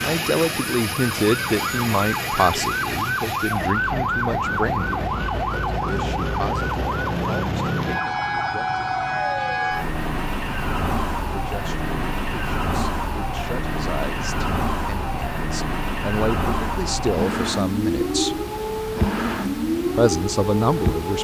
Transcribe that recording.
I delicately hinted that he might possibly have been drinking too much brandy, but this she positively rejected. The gesture would shut his eyes, teeth, and hands, and lay perfectly still for some minutes. The presence of a number of